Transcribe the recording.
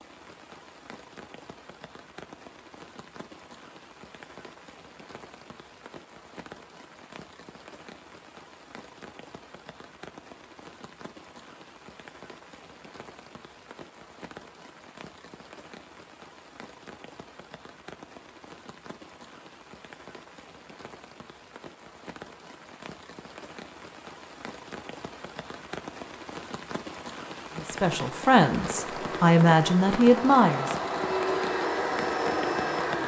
Special friends, I imagine that he admires.